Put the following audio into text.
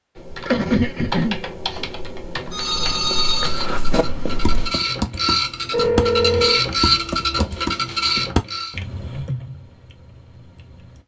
(no speech)